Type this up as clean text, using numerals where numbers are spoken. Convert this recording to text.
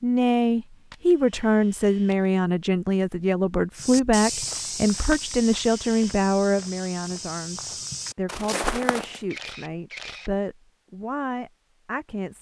"Nay," he returned, said Mariana gently, as the yellow bird flew back and perched in the sheltering bower of Mariana's arms. "They're called parachutes, mate. But why, I can't